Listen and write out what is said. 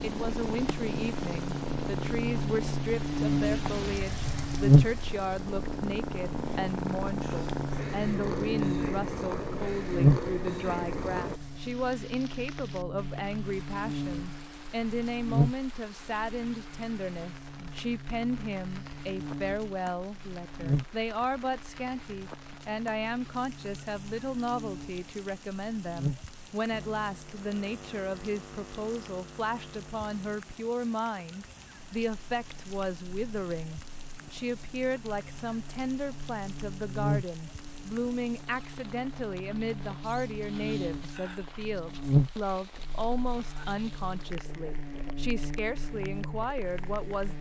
It was a wintry evening. The trees were stripped of their foliage, the churchyard looked naked and mournful, and the wind rustled coldly through the dry grass. She was incapable of angry passion, and in a moment of saddened tenderness she penned him a farewell letter. They are but scanty, and I am conscious have little novelty to recommend them. When at last the nature of his proposal flashed upon her pure mind, the effect was withering. She appeared like some tender plant of the garden, blooming accidentally amid the hardier natives of the fields. Loved almost unconsciously. She scarcely inquired what was